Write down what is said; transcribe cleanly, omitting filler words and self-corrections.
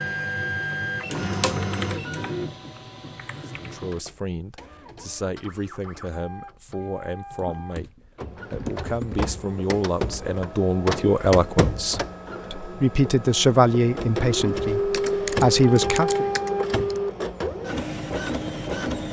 He's a truest friend, to say everything to him for and from me. It will come best from your lips and adorned with your eloquence, repeated the Chevalier impatiently, as he was Catholic.